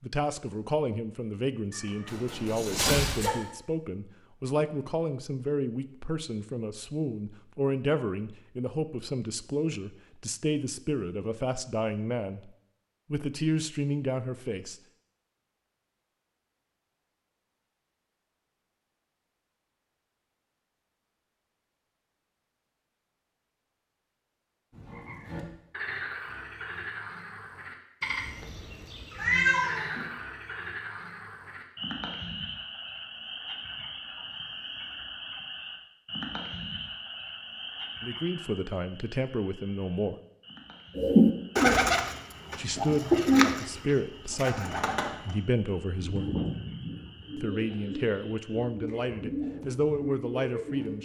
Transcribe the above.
The task of recalling him from the vagrancy into which he always sank when he had spoken was like recalling some very weak person from a swoon, or endeavoring, in the hope of some disclosure, to stay the spirit of a fast-dying man. With the tears streaming down her face, and agreed for the time to tamper with him no more. She stood like a spirit beside him, and he bent over his work. The radiant hair, which warmed and lighted it, as though it were the light of freedom,